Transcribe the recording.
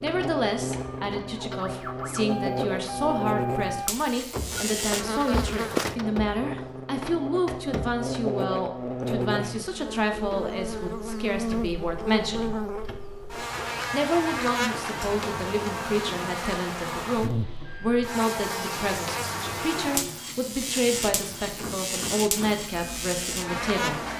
Nevertheless, added Chichikov, seeing that you are so hard-pressed for money and that there is so interest in the matter, I feel moved to advance you such a trifle as would scarcely be worth mentioning. Never would one have supposed that a living creature had tenanted the room, were it not that the presence of such a creature was betrayed by the spectacle of an old madcap resting on the table.